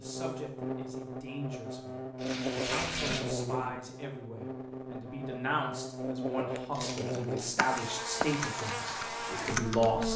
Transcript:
The subject is a dangerous one. The council of spies everywhere, and to be denounced as one hostile to the established state of things is to be lost.